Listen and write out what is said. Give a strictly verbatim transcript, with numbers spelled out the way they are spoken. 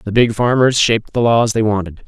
The big farmers shaped the laws they wanted.